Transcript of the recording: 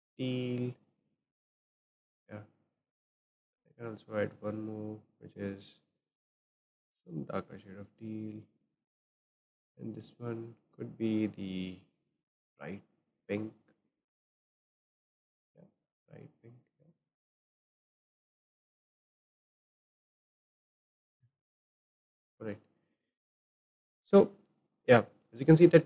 teal. Yeah, I can also add one more, which is some darker shade of teal, and this one could be the bright pink. Yeah, bright pink. Yeah. All right. So yeah, as you can see that